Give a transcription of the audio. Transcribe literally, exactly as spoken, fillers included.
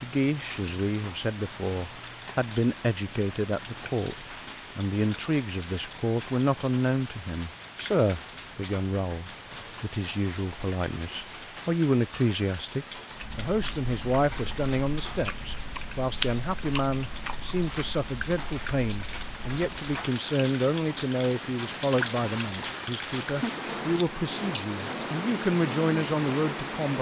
The Guiche, as we have said before, had been educated at the court, and the intrigues of this court were not unknown to him. "Sir," began Raoul, with his usual politeness, "are you an ecclesiastic?" The host and his wife were standing on the steps, whilst the unhappy man seemed to suffer dreadful pain, and yet to be concerned only to know if he was followed by the monk, his tutor. "We will precede you, and you can rejoin us on the road to Combe."